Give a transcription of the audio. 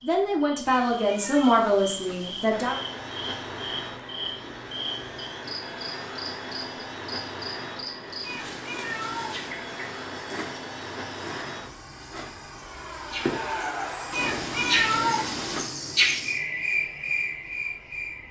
Then they went to battle again so marvelously that